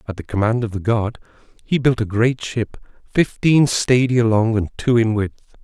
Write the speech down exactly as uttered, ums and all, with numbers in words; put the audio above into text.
At the command of the god, he built a great ship, fifteen stadia long and two in width.